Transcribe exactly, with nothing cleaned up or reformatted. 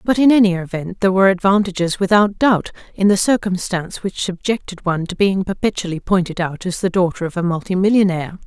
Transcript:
But in any event there were advantages without doubt in the circumstance which subjected one to being perpetually pointed out as the daughter of a multimillionaire.